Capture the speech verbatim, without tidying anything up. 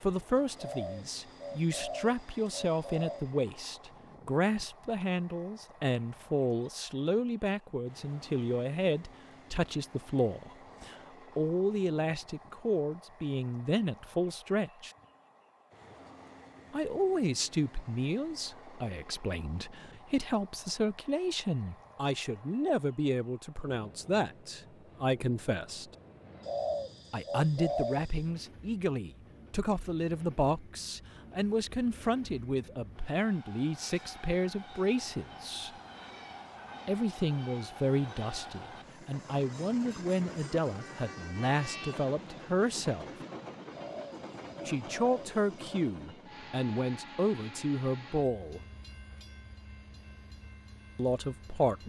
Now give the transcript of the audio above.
For the first of these, you strap yourself in at the waist, grasp the handles, and fall slowly backwards until your head touches the floor, all the elastic cords being then at full stretch. I always stoop at meals, I explained. It helps the circulation. I should never be able to pronounce that, I confessed. I undid the wrappings eagerly, took off the lid of the box, and was confronted with apparently six pairs of braces. Everything was very dusty, and I wondered when Adela had last developed herself. She chalked her cue and went over to her ball. Lot of partners.